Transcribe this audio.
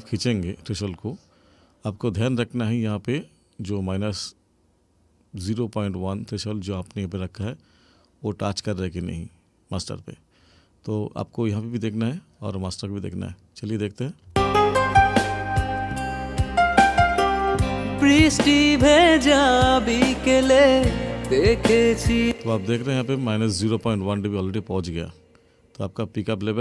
खींचेंगे थ्रेशोल्ड को, आपको ध्यान रखना है यहाँ पे जो -0.1 थ्रेशोल्ड जो आपने यहाँ पे रखा है वो टच कर रहा है कि नहीं मास्टर पे। तो आपको यहाँ पे भी देखना है और मास्टर को भी देखना है। चलिए देखते हैं। तो आप देख रहे हैं यहाँ पे -0.1 dB ऑलरेडी पहुँच गया। तो आपका पिकअप लेवल